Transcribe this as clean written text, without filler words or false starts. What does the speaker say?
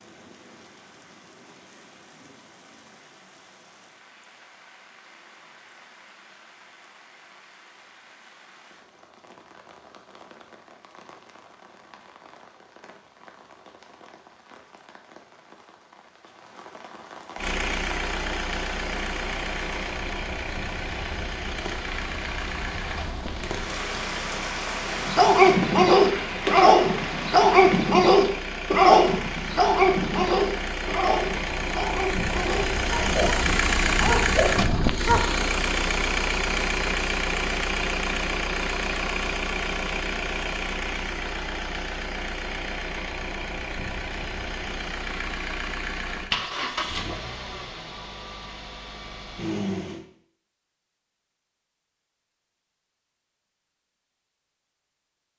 (no speech)